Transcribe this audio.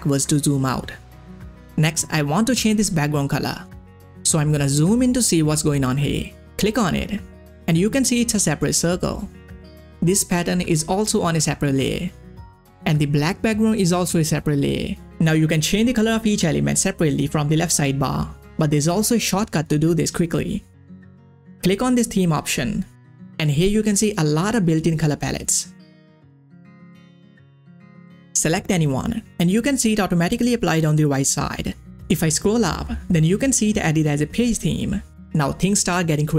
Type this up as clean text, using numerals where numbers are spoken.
was to zoom out. Next, I want to change this background color. So I'm gonna zoom in to see what's going on here. Click on it, and you can see it's a separate circle. This pattern is also on a separate layer. And the black background is also a separate layer. Now you can change the color of each element separately from the left sidebar, but there's also a shortcut to do this quickly. Click on this theme option, and here you can see a lot of built-in color palettes. Select anyone, and you can see it automatically applied on the right side. If I scroll up, then you can see it added as a page theme. Now things start getting crazy.